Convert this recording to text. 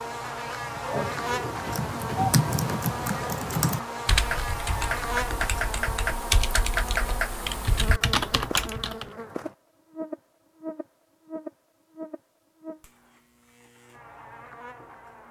(no speech)